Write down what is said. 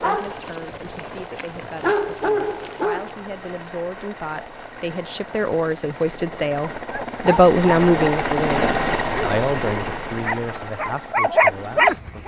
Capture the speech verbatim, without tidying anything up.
business turned and perceived that they had got out to sea. While he had been absorbed in thought, they had shipped their oars and hoisted sail. The boat was now moving with the wind. I all during the three years and a half which had elapsed since